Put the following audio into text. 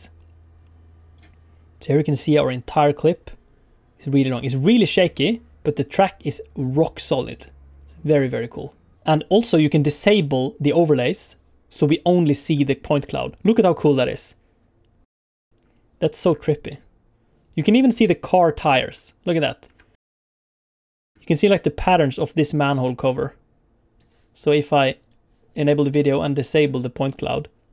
So here you can see our entire clip. It's really long. It's really shaky, but the track is rock solid. It's very, very cool. And also you can disable the overlays so we only see the point cloud. Look at how cool that is. That's so trippy. You can even see the car tires. Look at that. You can see like the patterns of this manhole cover. So if I enable the video and disable the point cloud,